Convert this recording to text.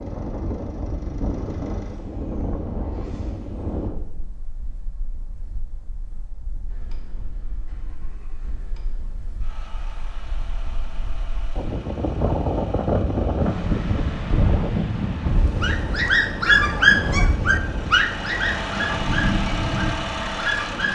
(no speech)